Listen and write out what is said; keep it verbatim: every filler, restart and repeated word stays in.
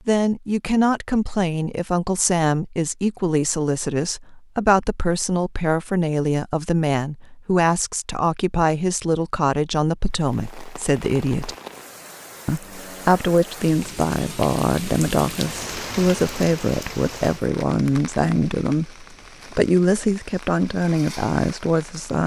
then you cannot complain if Uncle Sam is equally solicitous about the personal paraphernalia of the man who asks to occupy his little cottage on the Potomac, said the idiot. After which the inspired bard Demodocus, who was a favorite with everyone, sang to them. But Ulysses kept on turning his eyes towards the sun.